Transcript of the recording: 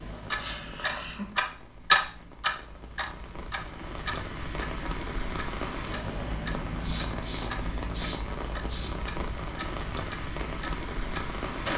(no speech)